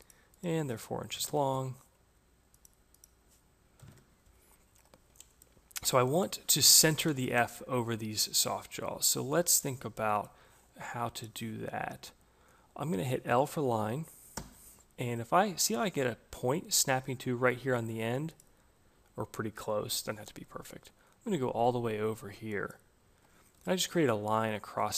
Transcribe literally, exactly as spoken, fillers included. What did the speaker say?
and they're four inches long. So I want to center the F over these soft jaws. So let's think about how to do that. I'm going to hit L for line, and if I see how I get a point snapping to right here on the end, or pretty close, doesn't have to be perfect. I'm going to go all the way over here. I just create a line across